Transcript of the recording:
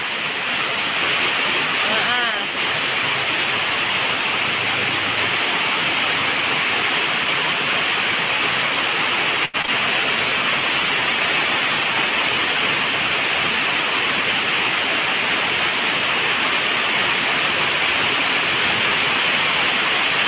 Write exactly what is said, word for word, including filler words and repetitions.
(no speech)